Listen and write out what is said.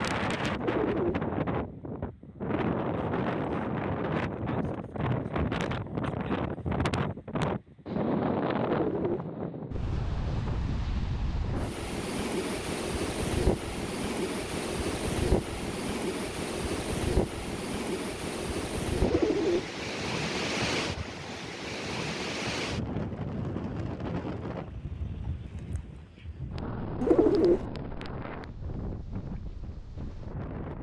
(no speech)